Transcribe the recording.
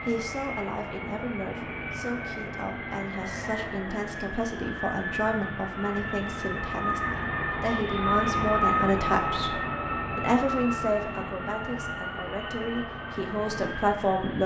He's so alive in every move, so keyed up, and has such intense capacity for enjoyment of many things simultaneously, that he demands more than other types. In everything save acrobatics and oratory, he holds the platform